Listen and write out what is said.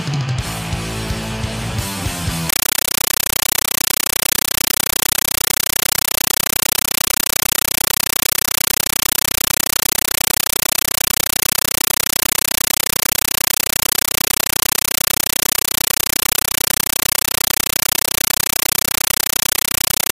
(no speech)